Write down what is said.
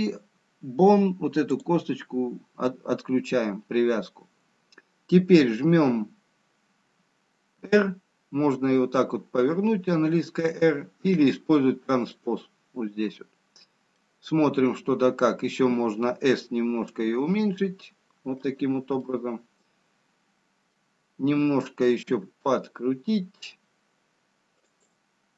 И бом, вот эту косточку отключаем, привязку. Теперь жмем R. Можно ее вот так вот повернуть, английское R, или использовать транспоз вот здесь вот. Смотрим, что да как. Еще можно S немножко ее уменьшить. Вот таким вот образом. Немножко еще подкрутить.